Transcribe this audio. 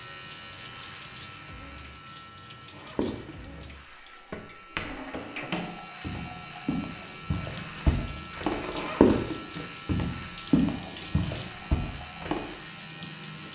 (no speech)